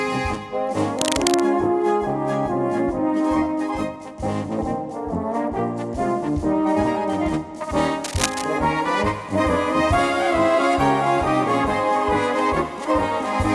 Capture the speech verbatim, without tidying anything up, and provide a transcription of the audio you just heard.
(no speech)